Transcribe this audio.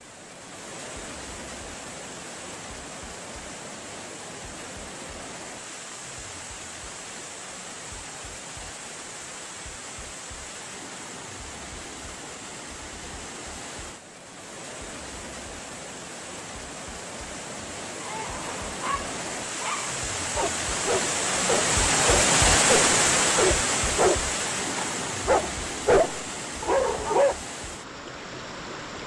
(no speech)